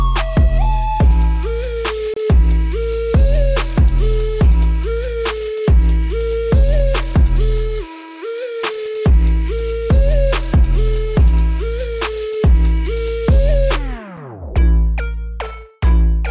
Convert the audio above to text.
(no speech)